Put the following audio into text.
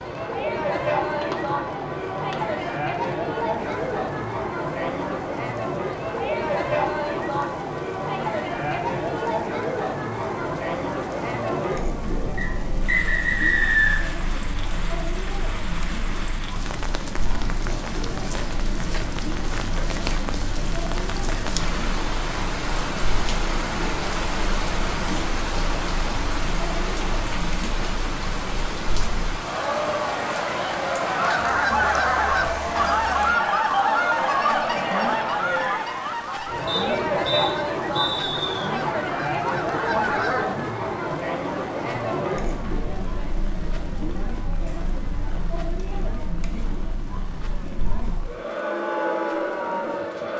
(no speech)